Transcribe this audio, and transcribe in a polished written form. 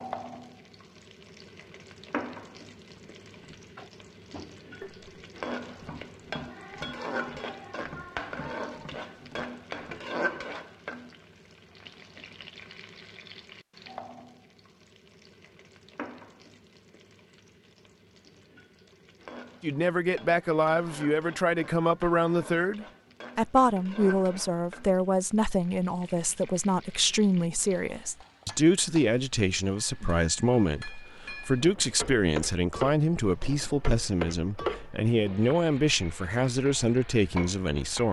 You'd never get back alive if you ever tried to come up around the third? At bottom, we will observe, there was nothing in all this that was not extremely serious. Due to the agitation of a surprised moment, for Duke's experience had inclined him to a peaceful pessimism, and he had no ambition for hazardous undertakings of any sort.